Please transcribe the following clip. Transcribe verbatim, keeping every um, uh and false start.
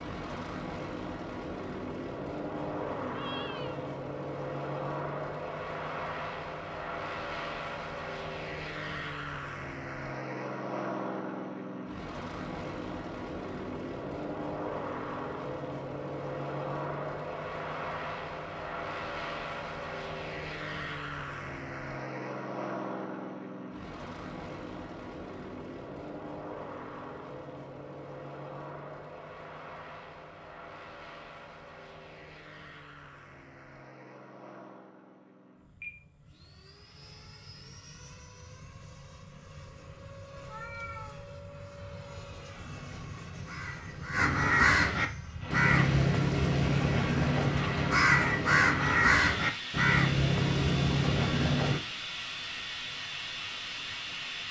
(no speech)